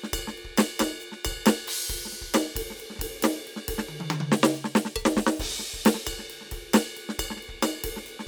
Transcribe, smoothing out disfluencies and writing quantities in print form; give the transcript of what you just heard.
(no speech)